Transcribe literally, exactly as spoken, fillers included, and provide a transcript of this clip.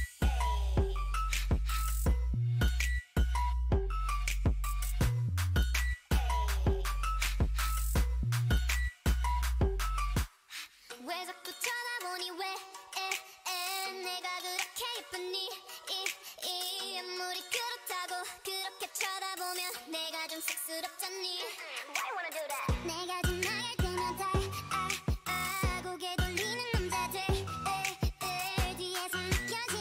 왜 자꾸 쳐다보니 왜 에, 에, 내가 그렇게 예쁘니 이, 이 아무리 그렇다고 그렇게 쳐다보면 내가 좀 쑥스럽잖니. Why wanna do that? 내가 좀 나갈 때마다